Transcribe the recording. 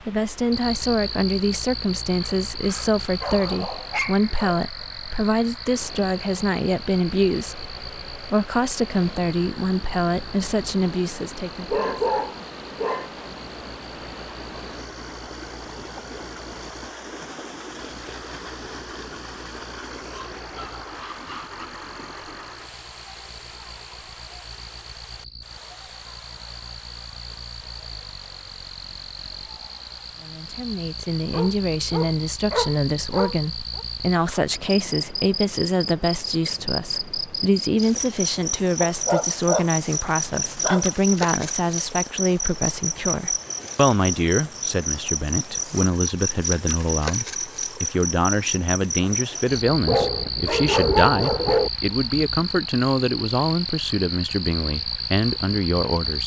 The best antisoric under these circumstances is sulfur 30, 1 pellet, provided this drug has not yet been abused, or causticum 30, 1 pellet, if such an abuse has taken place. And terminates in the induration and destruction of this organ. In all such cases, APIS is of the best use to us. It is even sufficient to arrest the disorganizing process and to bring about a satisfactorily progressing cure. Well, my dear, said Mr. Bennet, when Elizabeth had read the note aloud, if your daughter should have a dangerous fit of illness, if she should die, it would be a comfort to know that it was all in pursuit of Mr. Bingley, and under your orders.